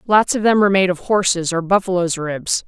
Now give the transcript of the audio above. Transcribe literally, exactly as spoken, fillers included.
Lots of them were made of horses' or buffalo's ribs.